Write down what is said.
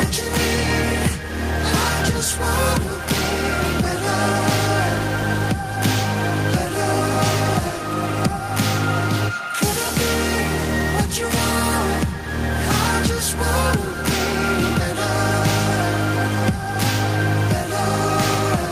(no speech)